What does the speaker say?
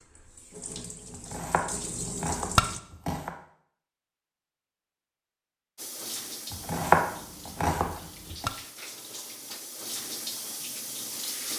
(no speech)